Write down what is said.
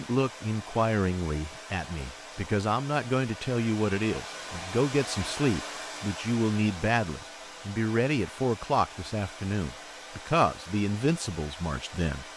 look inquiringly at me, because I'm not going to tell you what it is. Go get some sleep, which you will need badly, and be ready at 4 o'clock this afternoon, because the Invincibles march then.